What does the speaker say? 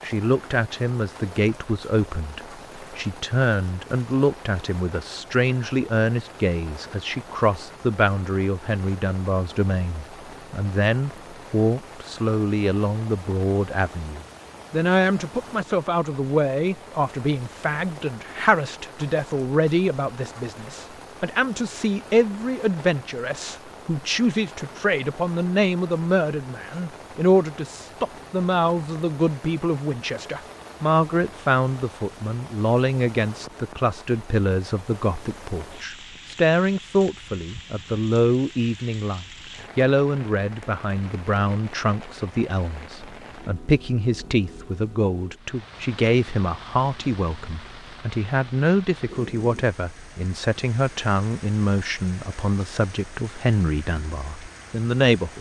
She looked at him as the gate was opened. She turned and looked at him with a strangely earnest gaze as she crossed the boundary of Henry Dunbar's domain, and then walked slowly along the broad avenue. "Then I am to put myself out of the way, after being fagged and harassed to death already about this business, and am to see every adventuress who chooses to trade upon the name of the murdered man, in order to stop the mouths of the good people of Winchester." Margaret found the footman lolling against the clustered pillars of the Gothic porch, staring thoughtfully at the low evening light, yellow and red behind the brown trunks of the elms, and picking his teeth with a gold tooth. She gave him a hearty welcome, and he had no difficulty whatever in setting her tongue in motion upon the subject of Henry Dunbar in the neighbourhood.